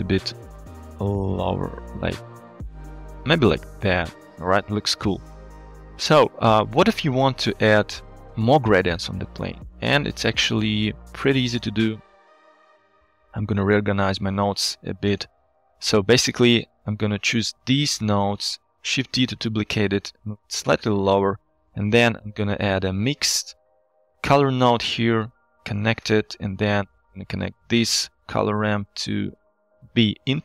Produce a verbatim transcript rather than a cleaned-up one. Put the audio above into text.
a bit lower, like maybe like that. All right, looks cool. So uh, what if you want to add more gradients on the plane? And it's actually pretty easy to do. I'm going to reorganize my nodes a bit. So basically, I'm going to choose these nodes, Shift D to duplicate it, slightly lower, and then I'm going to add a mixed color node here, connect it, and then I'm going to connect this color ramp to be in